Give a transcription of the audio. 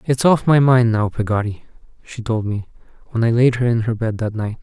"It's off my mind now, Pegati," she told me when I laid her in her bed that night.